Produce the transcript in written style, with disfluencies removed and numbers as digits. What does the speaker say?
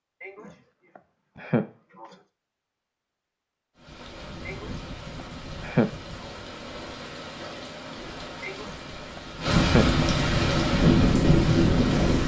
(no speech)